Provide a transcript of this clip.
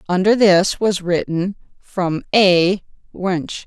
Under this was written, "From a wench."